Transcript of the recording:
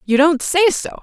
You don't say so.